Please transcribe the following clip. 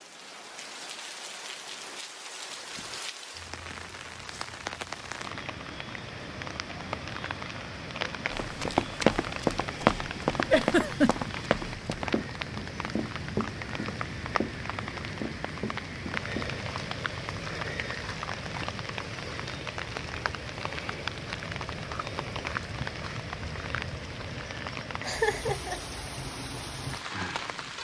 (no speech)